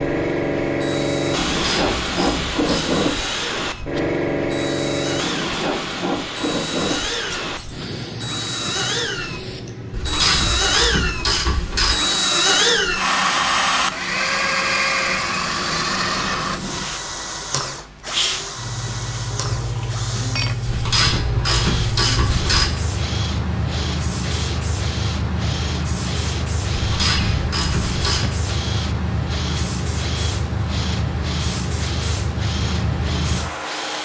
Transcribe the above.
(no speech)